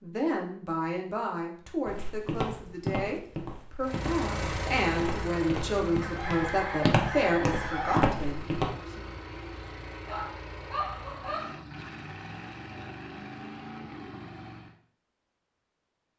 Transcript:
Then by and by, towards the close of the day, perhaps, and when the children suppose that the affair is forgotten,